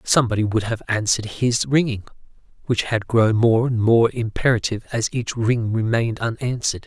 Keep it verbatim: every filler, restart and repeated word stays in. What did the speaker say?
somebody would have answered his ringing, which had grown more and more imperative as each ring remained unanswered.